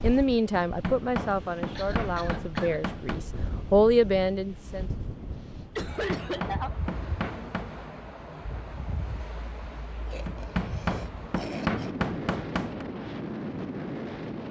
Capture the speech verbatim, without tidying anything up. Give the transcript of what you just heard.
In the meantime, I put myself on a short allowance of bear's grease, wholly abandoned since